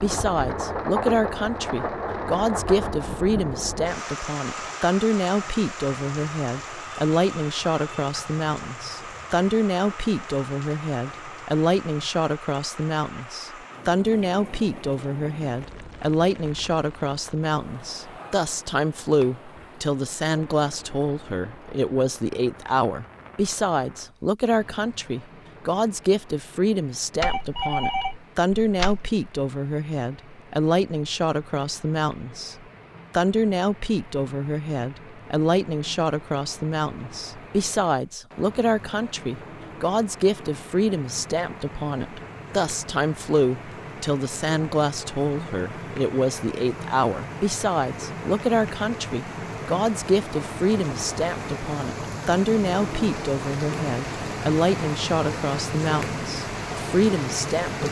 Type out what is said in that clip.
Besides, look at our country. God's gift of freedom is stamped upon it. Thunder now peaked over her head, and lightning shot across the mountains. Thunder now peaked over her head, and lightning shot across the mountains. Thunder now peaked over her head, and lightning shot across the mountains. Thus time flew, till the sandglass told her it was the 8th hour. Besides, look at our country. God's gift of freedom is stamped upon it. Thunder now peaked over her head, and lightning shot across the mountains. Thunder now peaked over her head, and lightning shot across the mountains. Besides, look at our country. God's gift of freedom is stamped upon it. Thus time flew, till the sandglass told her it was the 8th hour. Besides, look at our country. God's gift of freedom is stamped upon it. Thunder now peaked over her head, and lightning shot across the mountains. Freedom is stamped